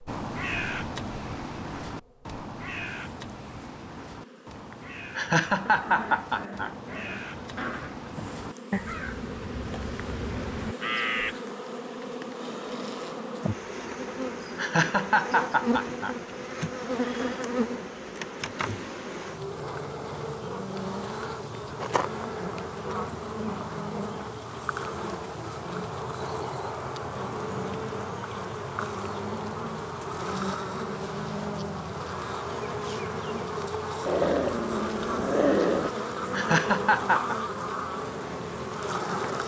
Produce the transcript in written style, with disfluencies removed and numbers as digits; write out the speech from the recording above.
(no speech)